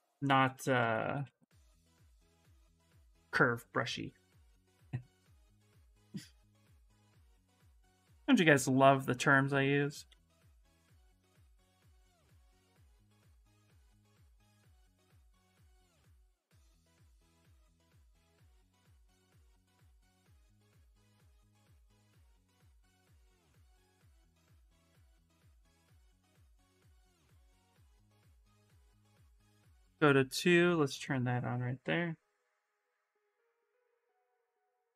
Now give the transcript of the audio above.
not curve brushy. Don't you guys love the terms I use? Go to 2. Let's turn that on right there.